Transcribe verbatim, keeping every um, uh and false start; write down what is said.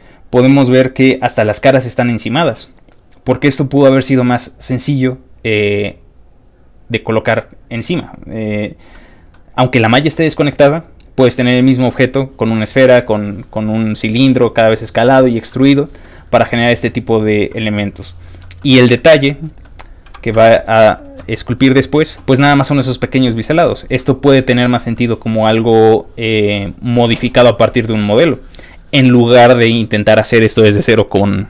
podemos ver que hasta las caras están encimadas, porque esto pudo haber sido más sencillo eh, de colocar encima. Eh, aunque la malla esté desconectada, puedes tener el mismo objeto con una esfera, con, con un cilindro cada vez escalado y extruido para generar este tipo de elementos. Y el detalle que va a esculpir después, pues nada más son esos pequeños biselados. Esto puede tener más sentido como algo eh, modificado a partir de un modelo, en lugar de intentar hacer esto desde cero con,